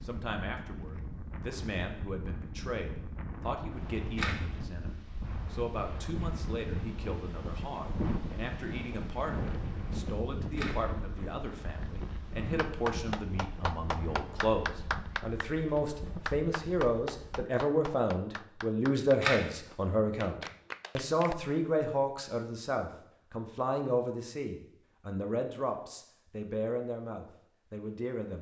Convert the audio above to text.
Sometime afterward, this man, who had been betrayed, thought he would get even with his enemy. So about 2 months later, he killed another hog, and after eating a part of it, stole into the apartment of the other family and hid a portion of the meat among the old clothes. And the 3 most famous heroes that ever were found will lose their heads on her account. I saw 3 great hawks out of the south come flying over the sea, and the red drops they bear in their mouth, they would dear in them